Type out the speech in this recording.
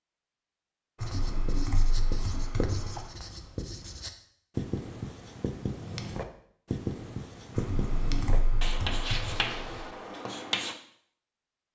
(no speech)